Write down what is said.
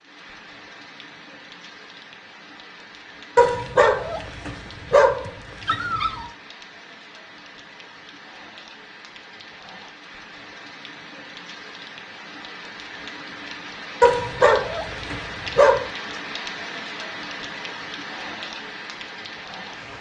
(no speech)